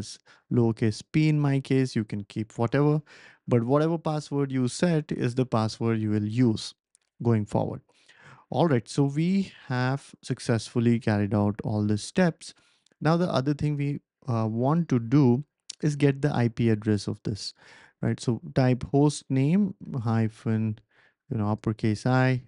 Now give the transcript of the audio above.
lowercase p in my case. You can keep whatever, but whatever password you set is the password you will use going forward. All right, so we have successfully carried out all the steps. Now the other thing we want to do is get the IP address of this, right? So type host name hyphen, uppercase I,